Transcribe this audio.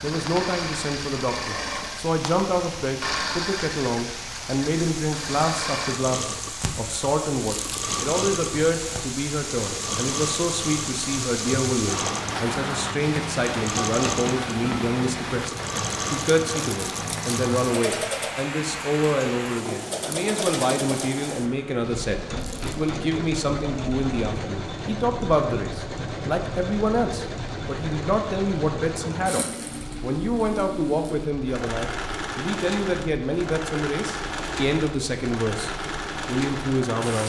There was no time to send for the doctor, so I jumped out of bed, put the kettle on, and made him drink glass after glass of salt and water. It always appeared to be her turn, and it was so sweet to see her dear William, and such a strange excitement to run home to meet young Mr. Preston, to curtsy to him, and then run away, and this over and over again. I may as well buy the material and make another set. It will give me something to do in the afternoon. He talked about the race, like everyone else, but he did not tell me what bets he had on. When you went out to walk with him the other night, did he tell you that he had many bets on the race? At the end of the second verse, William threw his arm around